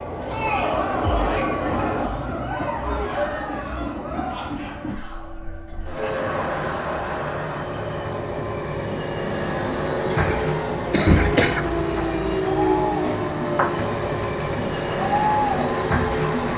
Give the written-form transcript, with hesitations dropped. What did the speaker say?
(no speech)